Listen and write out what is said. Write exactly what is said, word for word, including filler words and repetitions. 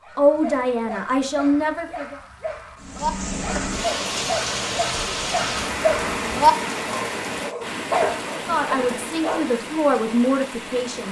Oh, Diana, I shall never forget. I thought I would sink through the floor with mortification.